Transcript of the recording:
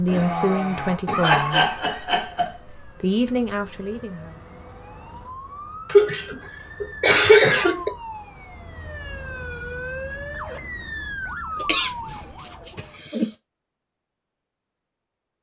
the ensuing 24 hours. The evening after leaving her.